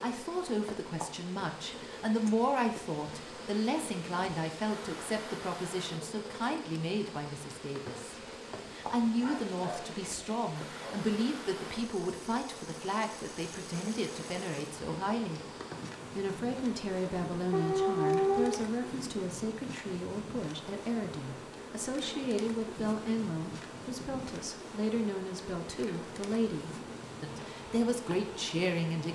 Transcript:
I thought over the question much, and the more I thought, the less inclined I felt to accept the proposition so kindly made by Mrs. Davis. I knew the North to be strong, and believed that the people would fight for the flag that they pretended to venerate so highly. In a fragmentary Babylonian charm, there is a reference to a sacred tree or bush at Eridu, associated with Bel-Enlil, whose Beltis, later known as Beltu, the lady. There was great cheering and